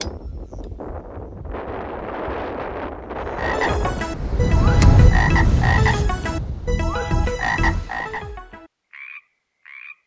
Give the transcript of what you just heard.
(no speech)